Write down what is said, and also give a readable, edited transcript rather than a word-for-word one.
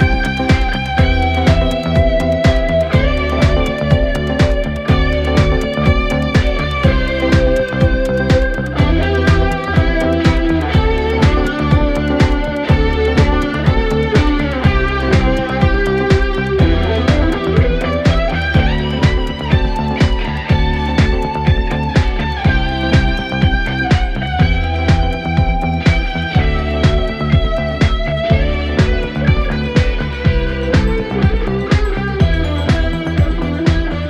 (no speech)